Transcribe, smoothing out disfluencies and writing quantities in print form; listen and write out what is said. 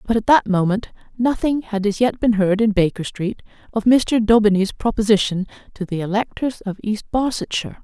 But at that moment nothing had as yet been heard in Baker Street of Mr. Daubeny's proposition to the electors of East Barsetshire.